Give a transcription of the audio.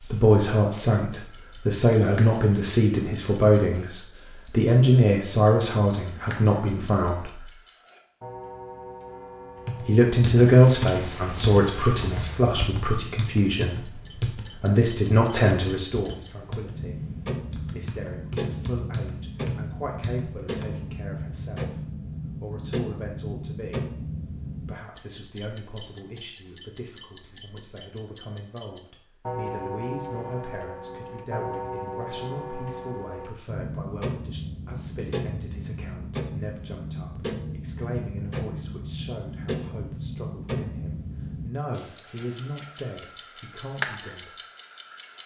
The boy's heart sank. The sailor had not been deceived in his forebodings. The engineer, Cyrus Harding, had not been found. He looked into the girl's face and saw its prettiness flush with pretty confusion. And this did not tend to restore his tranquillity. Miss Derrick was of full age and quite capable of taking care of herself, or at all events ought to be. Perhaps this was the only possible issue of the difficulties in which they had all become involved. Neither Louise nor her parents could be dealt with in the rational, peaceful way preferred by well-conditioned. As Philip ended his account, Neb jumped up, exclaiming in a voice which showed how hope struggled within him, "No, he is not dead. He can't be dead."